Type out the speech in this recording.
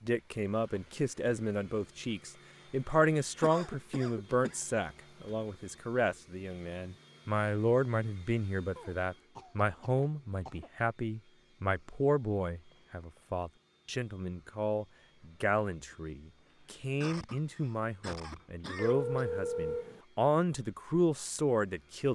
Dick came up and kissed Esmond on both cheeks, imparting a strong perfume of burnt sack, along with his caress to the young man. My lord might have been here but for that. My home might be happy. My poor boy have a father. Gentlemen call gallantry came into my home and drove my husband on to the cruel sword that killed